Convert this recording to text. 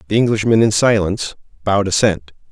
The Englishman, in silence, bowed assent.